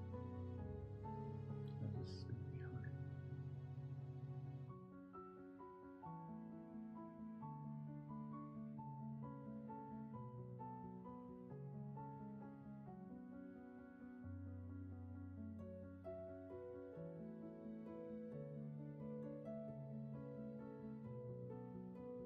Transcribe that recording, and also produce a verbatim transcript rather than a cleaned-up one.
This is going to be hard.